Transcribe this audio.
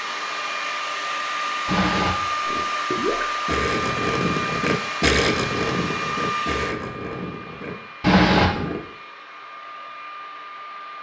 (no speech)